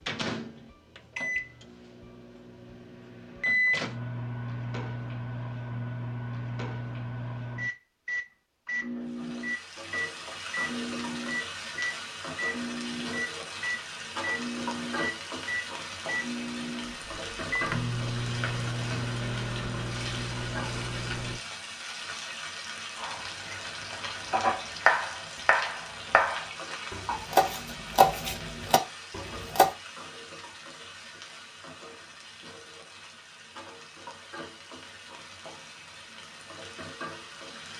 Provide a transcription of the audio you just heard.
(no speech)